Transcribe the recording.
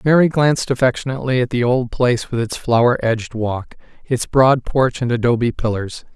Mary glanced affectionately at the old place with its flower-edged walk, its broad porch and adobe pillars.